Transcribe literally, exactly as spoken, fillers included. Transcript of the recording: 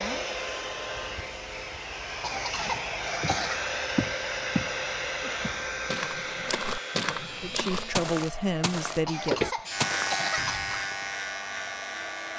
The chief trouble with him is that he gets